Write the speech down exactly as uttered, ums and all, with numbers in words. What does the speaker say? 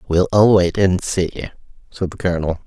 We'll all wait and see, said the colonel.